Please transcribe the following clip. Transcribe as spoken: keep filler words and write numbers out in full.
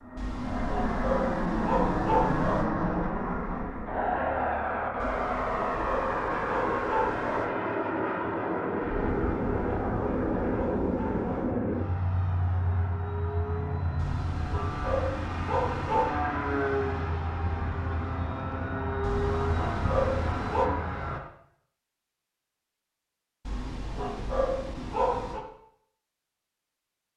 (no speech)